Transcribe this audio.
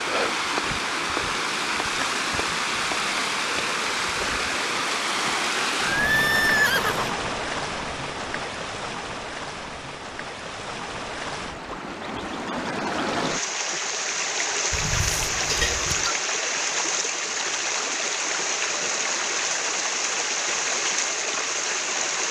(no speech)